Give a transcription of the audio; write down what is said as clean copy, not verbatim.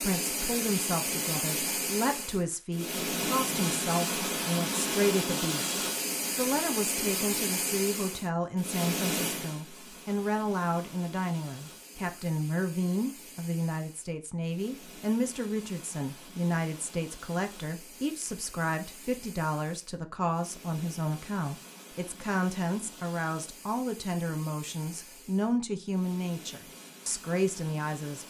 Prince pulled himself together, leapt to his feet, tossed himself, and went straight at the beast. The letter was taken to the City Hotel in San Francisco and read aloud in the dining room. Captain Mervine of the United States Navy and Mr. Richardson, United States Collector, each subscribed $50 to the cause on his own account. Its contents aroused all the tender emotions known to human nature. Disgraced in the eyes of his